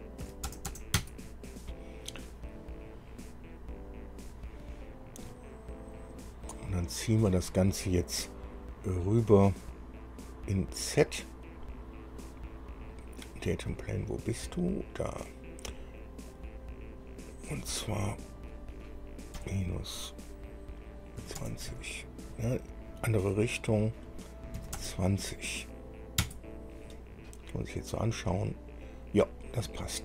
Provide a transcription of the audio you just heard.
Und dann ziehen wir das Ganze jetzt rüber in Z. Datumplane, wo bist du? Da. Und zwar minus 20. Ja, andere Richtung 20. Muss ich jetzt so anschauen. Ja, das passt.